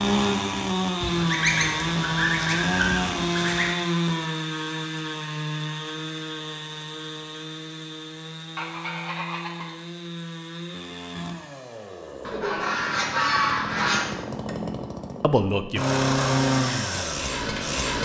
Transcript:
Abandon aqui.